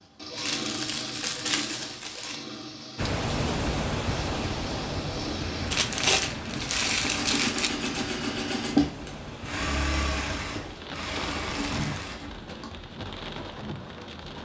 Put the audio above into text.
(no speech)